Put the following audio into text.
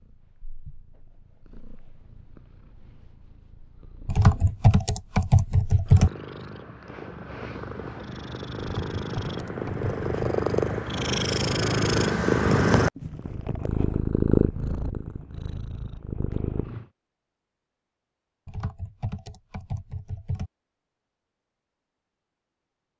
(no speech)